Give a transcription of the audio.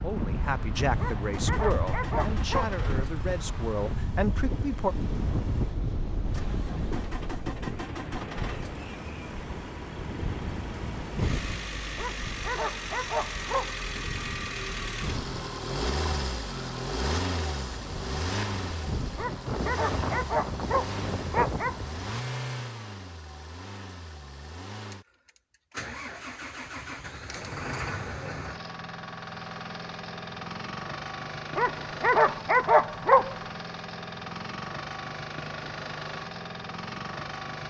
Only Happy Jack the Gray Squirrel and Chatterer the Red Squirrel and Prickly Porky